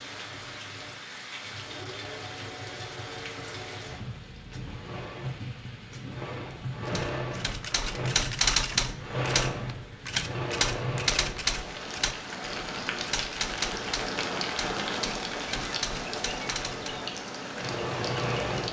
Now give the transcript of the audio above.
(no speech)